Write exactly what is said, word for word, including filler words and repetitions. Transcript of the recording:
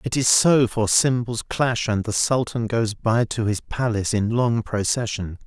It is so, for cymbals clash and the Sultan goes by to his palace in long procession.